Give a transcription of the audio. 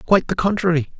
Quite the contrary.